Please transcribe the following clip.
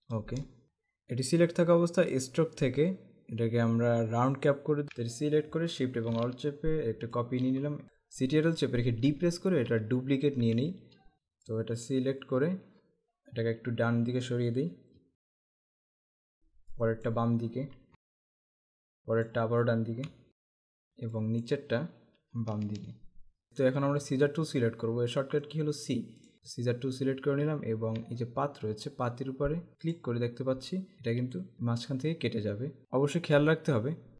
ওকে, এটি সিলেক্ট থাকা অবস্থা স্ট্রোক থেকে এটাকে আমরা রাউন্ড ক্যাপ করে সিলেক্ট করে শিফট এবং অল্ট চেপে একটা কপি নিয়ে নিলাম, সিটিআরএল চেপে রেখে ডিপ্রেস করে এটা ডুপ্লিকেট নিয়ে নিই। তো এটা সিলেক্ট করে এটাকে একটু ডান দিকে সরিয়ে দিই, পরেরটা বাম দিকে, পরেরটা আবারও ডান দিকে এবং নিচেরটা বাম দিকে। তো এখন আমরা সিজার টুল সিলেক্ট করবো, এর শর্টকাট কি হলো সি। সিজার টুল সিলেক্ট করে নিলাম এবং এই যে পাত রয়েছে পাতের উপরে ক্লিক করে দেখতে পাচ্ছি এটা কিন্তু মাঝখান থেকে কেটে যাবে। অবশ্যই খেয়াল রাখতে হবে